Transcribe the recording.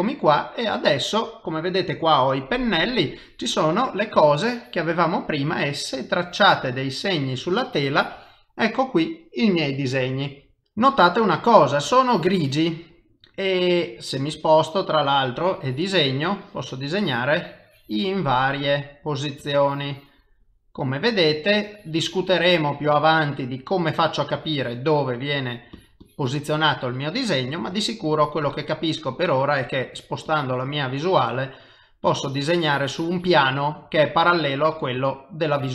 Eccomi qua e adesso, come vedete qua ho i pennelli, ci sono le cose che avevamo prima e se tracciate dei segni sulla tela, ecco qui i miei disegni. Notate una cosa, sono grigi e se mi sposto tra l'altro e disegno, posso disegnare in varie posizioni. Come vedete discuteremo più avanti di come faccio a capire dove viene posizionato il mio disegno, ma di sicuro quello che capisco per ora è che spostando la mia visuale posso disegnare su un piano che è parallelo a quello della visuale.